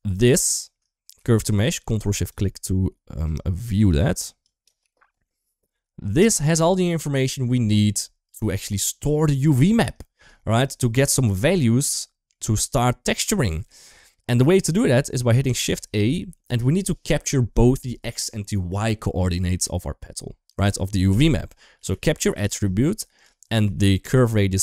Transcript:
this curve to mesh, Ctrl-Shift-Click to view that. This has all the information we need to actually store the UV map, right? To get some values to start texturing. And the way to do that is by hitting Shift-A, and we need to capture both the X and the Y coordinates of our petal, right? Of the UV map. So capture attribute, and the curve radius